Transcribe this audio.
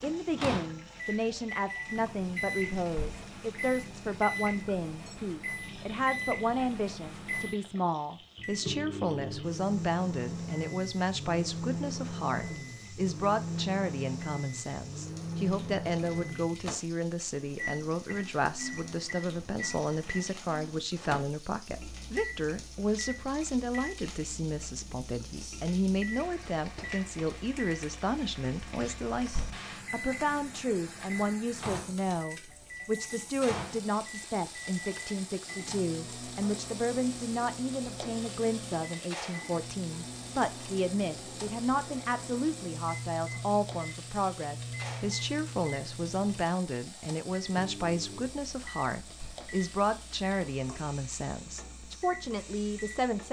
In the beginning, the nation asks nothing but repose. It thirsts for but one thing, peace. It has but one ambition, to be small. His cheerfulness was unbounded, and it was matched by his goodness of heart, his broad charity and common sense. He hoped that Edna would go to see her in the city and wrote her address with the stub of a pencil on a piece of card which she found in her pocket. Victor was surprised and delighted to see Mrs. Pontellier, and he made no attempt to conceal either his astonishment or his delight. A profound truth, and one useful to know, which the Stuarts did not suspect in 1662, and which the Bourbons did not even obtain a glimpse of in 1814. But, we admit, it had not been absolutely hostile to all forms of progress. His cheerfulness was unbounded, and it was matched by his goodness of heart, his broad charity and common sense. Fortunately, the 7th